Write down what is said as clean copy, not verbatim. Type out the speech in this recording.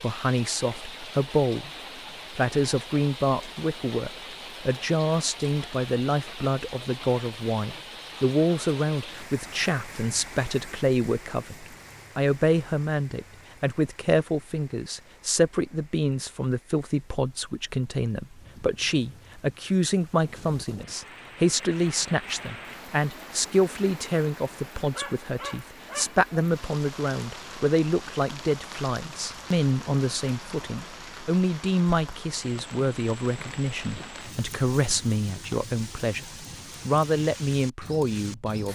for honey soft, a bowl, platters of green bark wickerwork, a jar stained by the lifeblood of the god of wine. The walls around with chaff and spattered clay were covered. I obey her mandate, and with careful fingers separate the beans from the filthy pods which contain them. But she, accusing my clumsiness, hastily snatched them, and, skillfully tearing off the pods with her teeth, spat them upon the ground, where they looked like dead flies. Men on the same footing, only deem my kisses worthy of recognition, and caress me at your own pleasure. Rather let me implore you by your